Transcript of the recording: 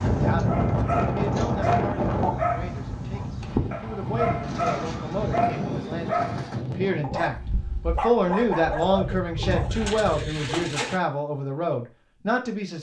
Yeah. He had known that part of the waiters and kings. He would have waited until a locomotive came to his landing, appeared intact. But Fuller knew that long curving shed too well through his years of travel over the road not to be